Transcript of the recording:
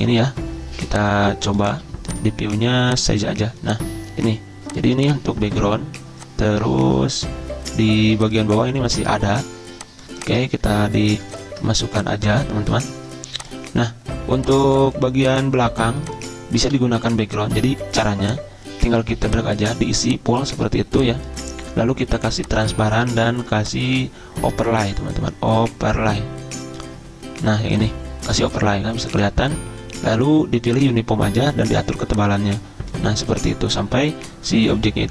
ini ya, kita coba di view nya saja aja. Nah ini, jadi ini untuk background. Terus di bagian bawah ini masih ada. Oke, kita dimasukkan aja teman-teman. Nah untuk bagian belakang bisa digunakan background. Jadi caranya tinggal kita drag aja, diisi full seperti itu ya. Lalu kita kasih transparan dan kasih overlay teman-teman, overlay. Nah yang ini kasih overlay kan bisa kelihatan. Lalu dipilih uniform aja dan diatur ketebalannya. Nah seperti itu sampai si objeknya